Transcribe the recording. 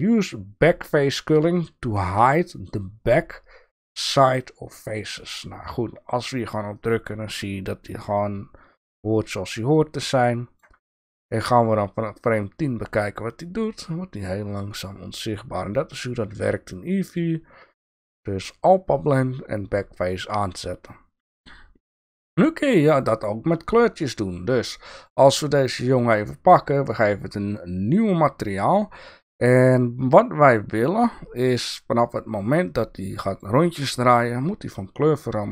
Use back face culling to hide the back side of faces. Nou goed, als we hier gewoon op drukken, dan zie je dat hij gewoon hoort zoals hij hoort te zijn. En gaan we dan vanaf frame 10 bekijken wat hij doet. Dan wordt hij heel langzaam onzichtbaar. En dat is hoe dat werkt in Eevee. Dus Alpha Blend en Backface aanzetten. Nu kun je dat ook met kleurtjes doen. Dus als we deze jongen even pakken, we geven het een nieuw materiaal. En wat wij willen is vanaf het moment dat hij gaat rondjes draaien, moet hij van kleur veranderen.